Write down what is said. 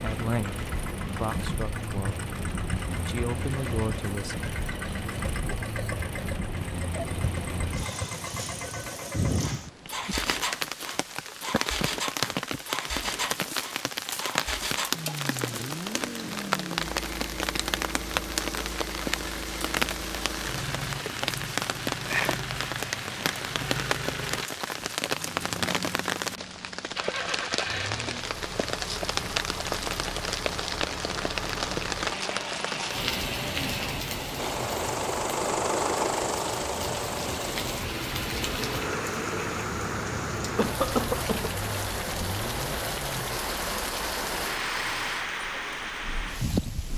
At length, the clock struck 12. She opened the door to listen.